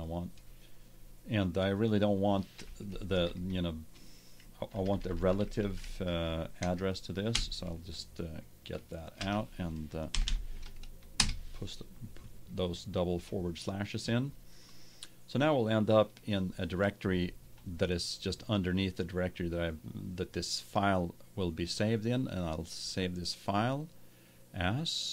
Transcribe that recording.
I want. And I really don't want the I want a relative address to this, so I'll just get that out and put those double forward slashes in. So now we'll end up in a directory that is just underneath the directory that this file will be saved in, and I'll save this file as